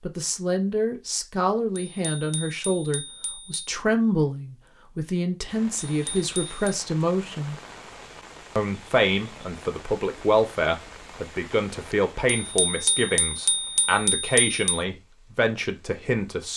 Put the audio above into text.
but the slender, scholarly hand on her shoulder was trembling with the intensity of his repressed emotion. Own fame and for the public welfare had begun to feel painful misgivings, and occasionally ventured to hint a